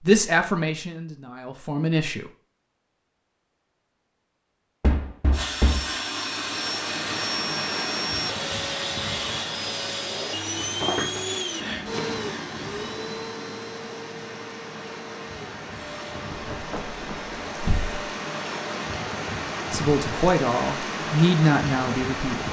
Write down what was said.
This affirmation and denial form an issue. To quite all, need not now be repeated.